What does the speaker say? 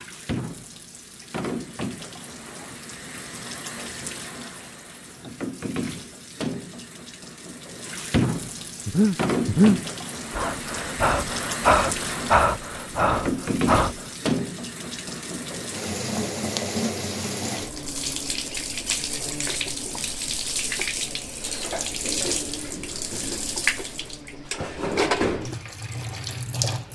(no speech)